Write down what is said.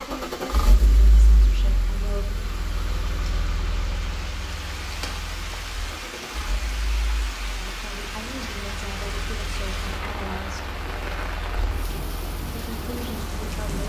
The conclusion of the trouble